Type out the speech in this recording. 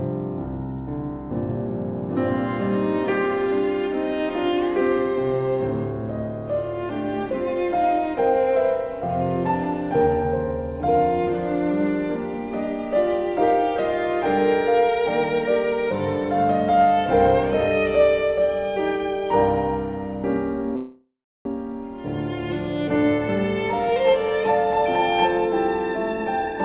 (no speech)